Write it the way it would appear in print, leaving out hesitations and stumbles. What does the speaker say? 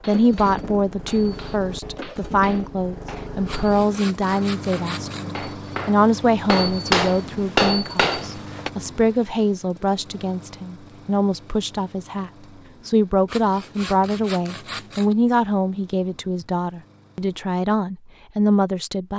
Then he bought for the two first the fine clothes and pearls and diamonds they'd asked for. And on his way home, as he rode through a green copse, a sprig of hazel brushed against him and almost pushed off his hat. So he broke it off and brought it away, and when he got home he gave it to his daughter. He did try it on, and the mother stood by.